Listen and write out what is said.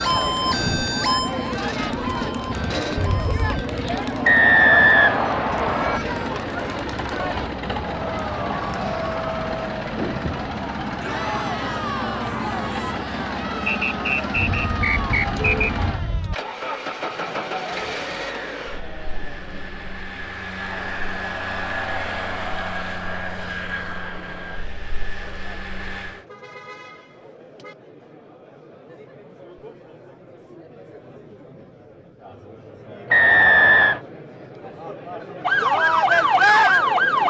(no speech)